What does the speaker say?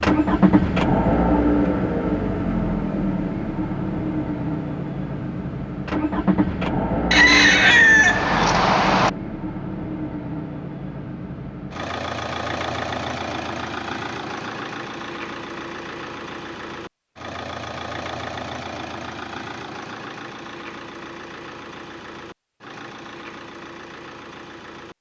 (no speech)